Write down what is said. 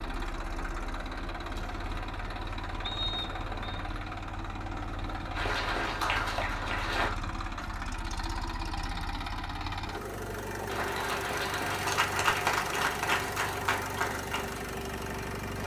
(no speech)